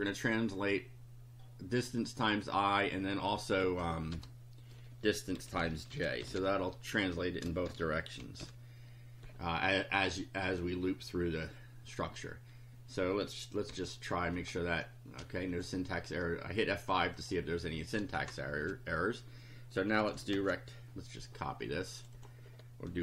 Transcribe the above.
we're going to translate distance times I, and then also distance times j. So that'll translate it in both directions as we loop through the structure. So let's just try and make sure that, okay, no syntax error. I hit F5 to see if there's any syntax errors. So now let's just copy this. We'll do